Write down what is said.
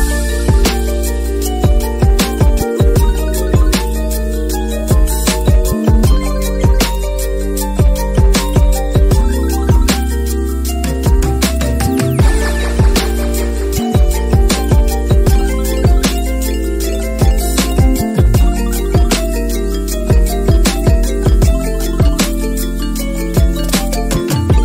(no speech)